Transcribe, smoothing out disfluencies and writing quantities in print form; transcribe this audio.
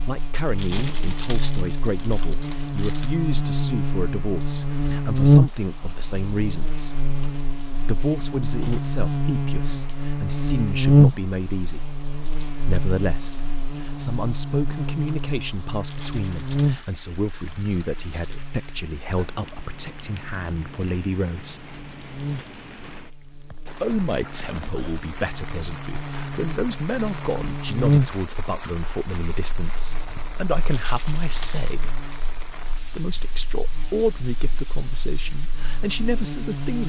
Like Karenin in Tolstoy's great novel, he refused to sue for a divorce, and for something of the same reasons. Divorce was in itself impious, and sin should not be made easy. Nevertheless, some unspoken communication passed between them, and Sir Wilfrid knew that he had effectually held up a protecting hand for Lady Rose. "Oh, my temper will be better presently. When those men are gone," she nodded towards the butler and footman in the distance, "and I can have my say." The most extraordinary gift of conversation, and she never says a thing